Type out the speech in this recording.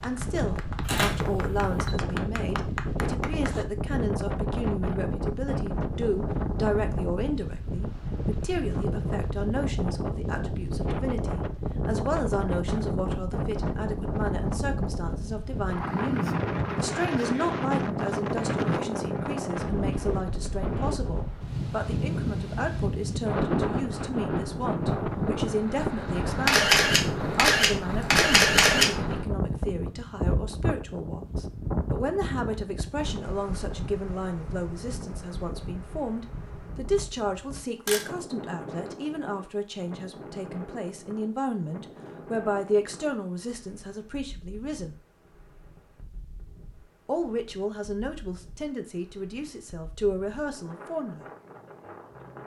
And still, after all allowance has been made, it appears that the canons of pecuniary reputability do, directly or indirectly, materially affect our notions of the attributes of divinity, as well as our notions of what are the fit and adequate manner and circumstances of divine communion. The strain is not lightened as industrial efficiency increases and makes a lighter strain possible, but the increment of output is turned into use to meet this want, which is indefinitely expanded, after the manner common in economic theory to higher or spiritual wants. But when the habit of expression along such a given line of low resistance has once been formed, the discharge will seek the accustomed outlet even after a change has taken place in the environment whereby the external resistance has appreciably risen. All ritual has a notable tendency to reduce itself to a rehearsal of formula.